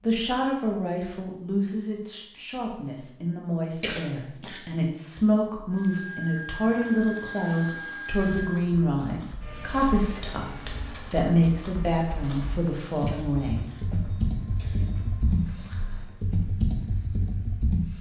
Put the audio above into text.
The shot of a rifle loses its sharpness in the moist air, and its smoke moves in a tardy little cloud toward the green rise, coppice topped, that makes a background for the falling rain.